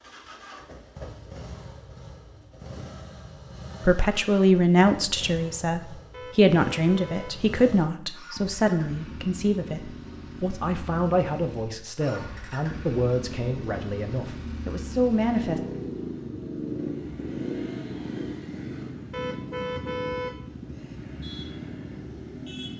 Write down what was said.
Perpetually renounced Teresa. He had not dreamed of it. He could not, so suddenly, conceive of it. What I found I had a voice still, and the words came readily enough. It was so manifest.